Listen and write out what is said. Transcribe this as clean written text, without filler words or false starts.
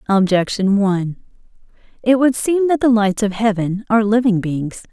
Objection 1. It would seem that the lights of heaven are living beings,